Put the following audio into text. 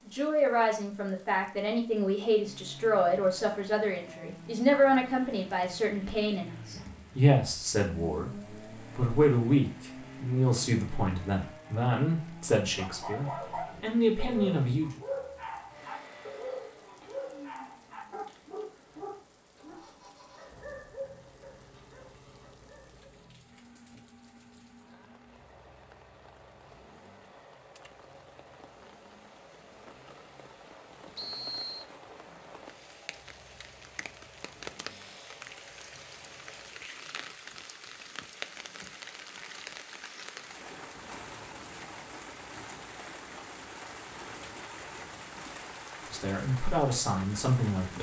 Joy arising from the fact that anything we hate is destroyed or suffers other injury is never unaccompanied by a certain pain in us. Yes, said Ward, but wait a week, and you'll see the point then. Then, said Shakespeare, in the opinion of you... there and put out a sign, something like this.